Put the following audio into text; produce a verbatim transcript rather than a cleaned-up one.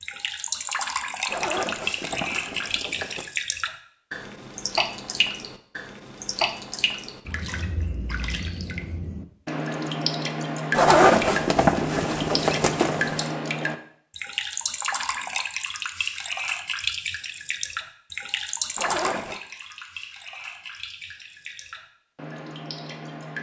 (no speech)